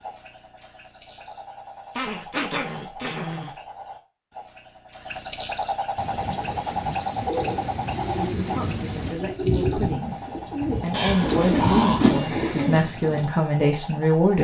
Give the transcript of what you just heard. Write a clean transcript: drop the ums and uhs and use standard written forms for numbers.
An end was meaningful, with masculine commendation rewarded.